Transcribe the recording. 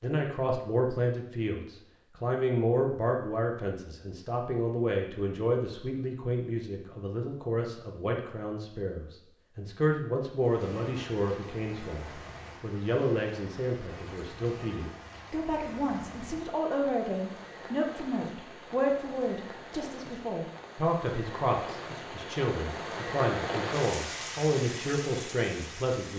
Then I crossed more planted fields, climbing more barbed wire fences and stopping on the way to enjoy the sweetly quaint music of a little chorus of white crowned sparrows, and skirted once more the muddy shore of the cane swamp, where the yellowlegs and sandpipers were still feeding. Go back at once and sing it all over again, note for note, word for word, just as before. Talked of his crops, his children, the climate, and so on, all in a cheerful strain, pleasant